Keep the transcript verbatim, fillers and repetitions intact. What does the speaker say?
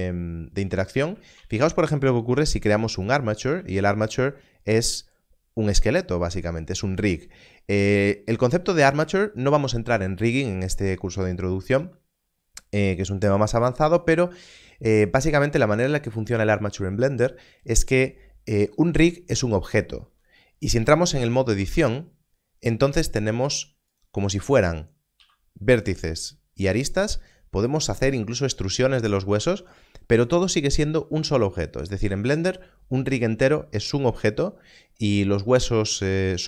de interacción. Fijaos, por ejemplo, lo que ocurre si creamos un armature, y el armature es un esqueleto, básicamente, es un rig. Eh, el concepto de armature, no vamos a entrar en rigging en este curso de introducción, eh, que es un tema más avanzado, pero eh, básicamente la manera en la que funciona el armature en Blender es que eh, un rig es un objeto. Y si entramos en el modo edición, entonces tenemos como si fueran vértices y aristas. Podemos hacer incluso extrusiones de los huesos, pero todo sigue siendo un solo objeto. Es decir, en Blender un rig entero es un objeto y los huesos eh,